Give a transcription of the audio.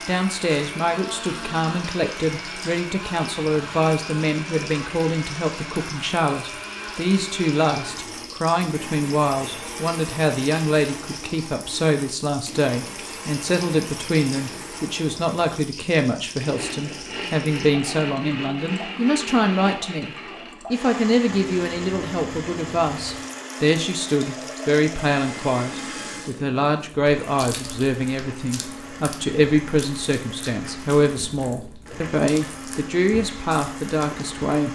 Downstairs, Margaret stood calm and collected, ready to counsel or advise the men who had been called in to help the cook and Charlotte. These two last, crying between whiles, wondered how the young lady could keep up so this last day, and settled it between them that she was not likely to care much for Helston, having been so long in London. You must try and write to me, if I can ever give you any little help or good advice. There she stood, very pale and quiet, with her large grave eyes observing everything, up to every present circumstance, however small. The dreariest path the darkest way.